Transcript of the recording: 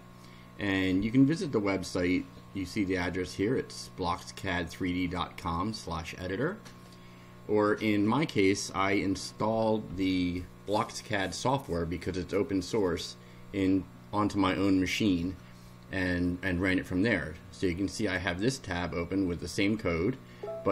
And you can visit the website. You see the address here. It's blockscad3d.com/editor. Or in my case, I installed the BlocksCAD software because it's open source onto my own machine and ran it from there. So you can see I have this tab open with the same code.